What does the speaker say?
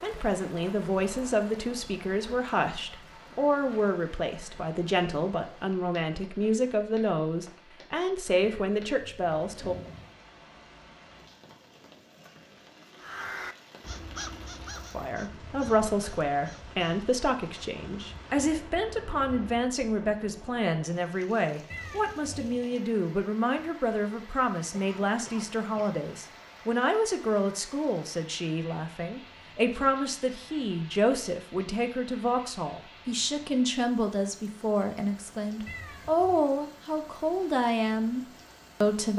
And presently the voices of the two speakers were hushed, or were replaced by the gentle but unromantic music of the nose, and save when the church bells told. Of Russell Square and the Stock Exchange. As if bent upon advancing Rebecca's plans in every way, what must Amelia do but remind her brother of a promise made last Easter holidays? "When I was a girl at school," said she, laughing, "a promise that he, Joseph, would take her to Vauxhall." He shook and trembled as before, and exclaimed, "Oh, how cold I am!" Go to